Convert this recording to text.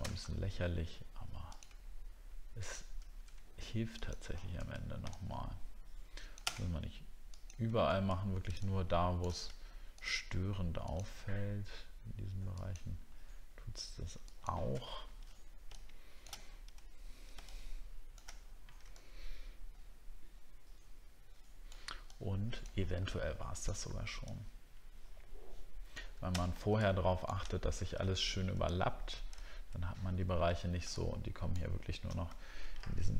Ein bisschen lächerlich, aber es hilft tatsächlich am Ende nochmal. Das will man nicht überall machen, wirklich nur da, wo es störend auffällt. In diesen Bereichen tut es das auch. Und eventuell war es das sogar schon. Wenn man vorher darauf achtet, dass sich alles schön überlappt, dann hat man die Bereiche nicht so und die kommen hier wirklich nur noch in diesen